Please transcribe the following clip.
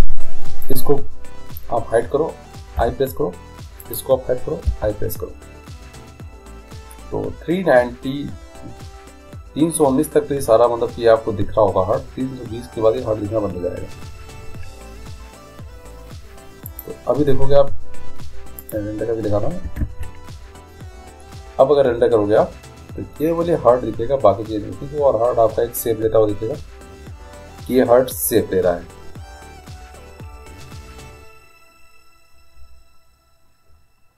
इसको आप हाइड करो, आई प्रेस करो, इसको आप हाइड करो, आई प्रेस करो। तो 319 तक तो ये सारा मतलब कि आपको दिख रहा होगा हार्ट। 320 के बाद ये हार्ट दिखना बंद हो जाएगा। तो अभी देखोगे आप, रेंडर करके दिखा रहा हूँ। अब अगर रेंडर करोगे आप तो केवल ये हार्ट दिखेगा, बाकी चीज नहीं दिखेगी। और हार्ट आपका एक शेप लेता हुआ दिखेगा कि ये हार्ट शेप ले रहा है।